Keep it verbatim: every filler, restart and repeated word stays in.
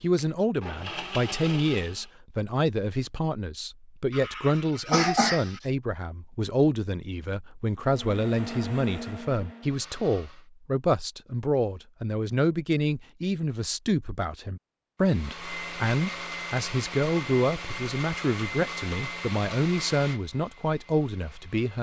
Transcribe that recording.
He was an older man by ten years than either of his partners, but yet Grundle's eldest son, Abraham, was older than either when Crasweller lent his money to the firm. He was tall, robust, and broad, and there was no beginning even of a stoop about him. Friend, and as his girl grew up, it was a matter of regret to me that my only son was not quite old enough to be her